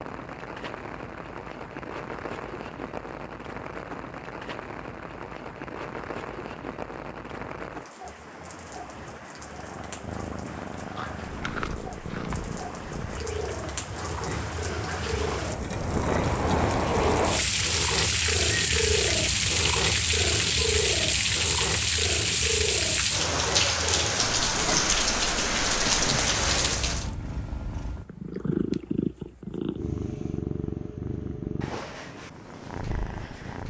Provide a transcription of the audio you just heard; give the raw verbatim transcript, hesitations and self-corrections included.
(no speech)